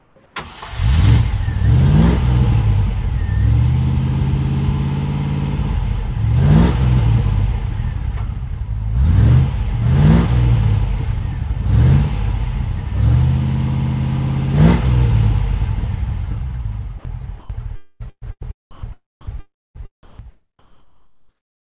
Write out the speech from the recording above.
(no speech)